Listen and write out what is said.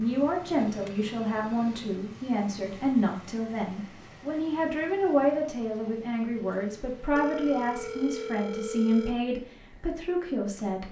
"When you are gentle you shall have one too," he answered, "and not till then." When he had driven away the tailor with angry words, but privately asking his friend to see him paid, Petruchio said.